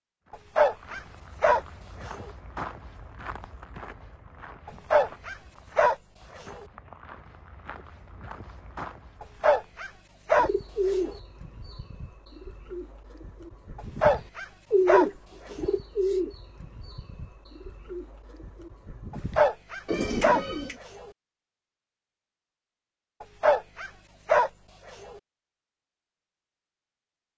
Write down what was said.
(no speech)